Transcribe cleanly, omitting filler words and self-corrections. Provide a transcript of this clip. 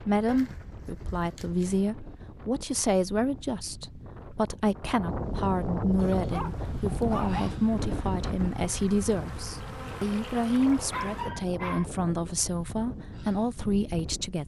"Madam," replied the vizier, "what you say is very just, but I cannot pardon Noureddin before I have mortified him as he deserves." Ibrahim spread the table in front of a sofa, and all three ate together.